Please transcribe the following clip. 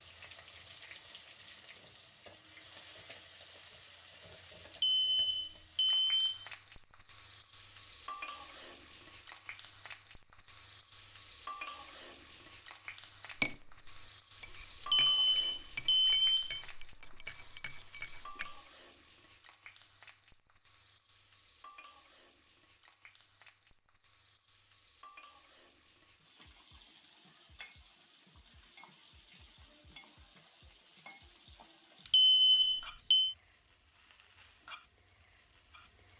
(no speech)